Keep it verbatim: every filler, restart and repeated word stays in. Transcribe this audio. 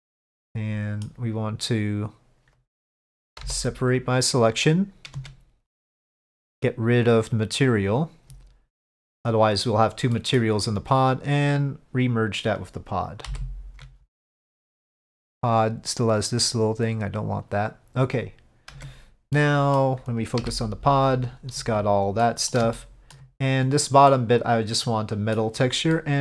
And we want to separate by selection, get rid of the material. Otherwise, we'll have two materials in the pod, and remerge that with the pod. Pod still has this little thing. I don't want that. Okay. Now, when we focus on the pod, it's got all that stuff. And this bottom bit, I just want a metal texture. And